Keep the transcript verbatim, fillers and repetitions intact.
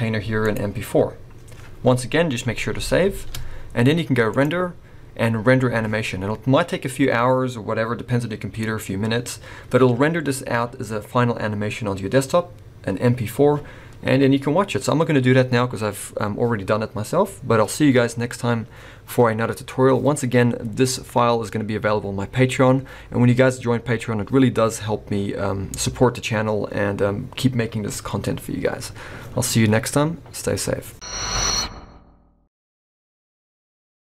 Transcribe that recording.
container here in M P four. Once again, just make sure to save, and then you can go render and render animation. It might take a few hours or whatever, depends on your computer, a few minutes, but it'll render this out as a final animation onto your desktop, an M P four, and then you can watch it. So I'm not going to do that now because I've um, already done it myself, but I'll see you guys next time for another tutorial. Once again, this file is going to be available on my Patreon, and when you guys join Patreon, it really does help me um, support the channel and um, keep making this content for you guys. I'll see you next time. Stay safe.